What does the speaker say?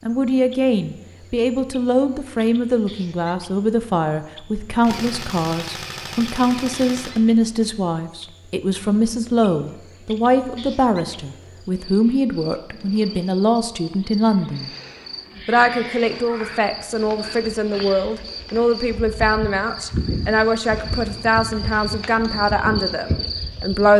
And would he again be able to load the frame of the looking-glass over the fire with countless cards from countesses and ministers' wives? It was from Mrs. Lowe, the wife of the barrister with whom he had worked when he had been a law student in London. But I could collect all the facts and all the figures in the world and all the people who found them out, and I wish I could put £1,000 of gunpowder under them and blow